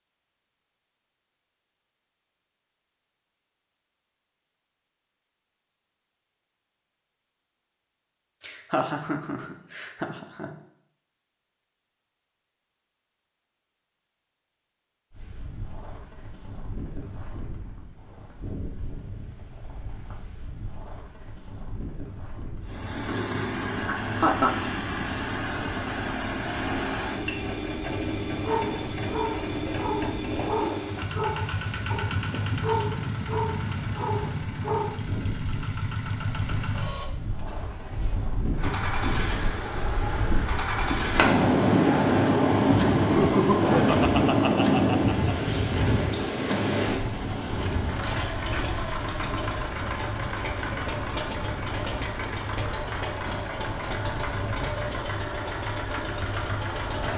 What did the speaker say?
(no speech)